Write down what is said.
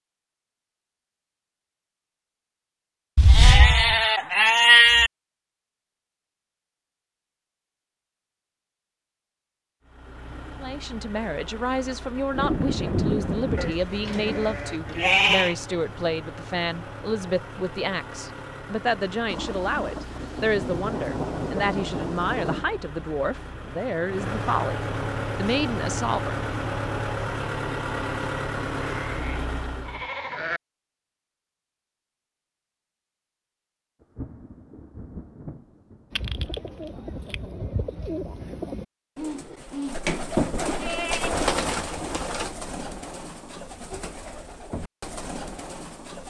To marriage arises from your not wishing to lose the liberty of being made love to. Mary Stuart played with the fan, Elizabeth with the axe. But that the giant should allow it, there is the wonder, and that he should admire the height of the dwarf, there is the folly. The maiden a sovereign.